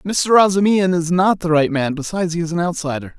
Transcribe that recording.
Mr. Razamian is not the right man. Besides, he is an outsider.